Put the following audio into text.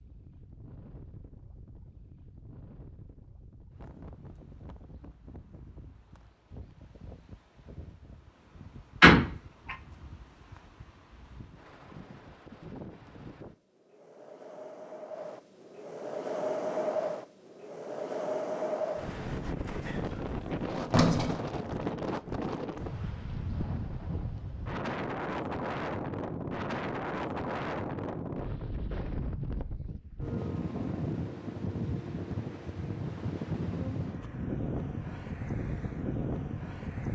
(no speech)